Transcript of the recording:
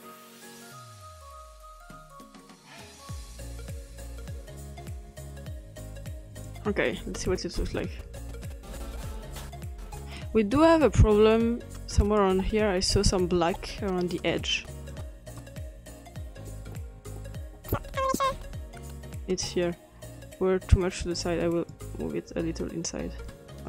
Okay, let's see what it looks like. We do have a problem somewhere on here. I saw some black around the edge. It's here. We're too much to the side. I will move it a little inside.